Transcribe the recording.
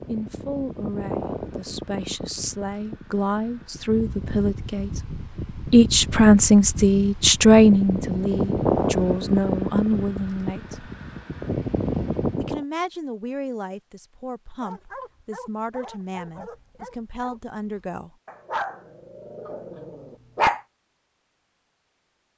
In full array the spacious sleigh glides through the pillared gate, Each prancing steed, straining to lead, draws no unwilling mate. We can imagine the weary life this poor Pump, this martyr to Mammon, is compelled to undergo.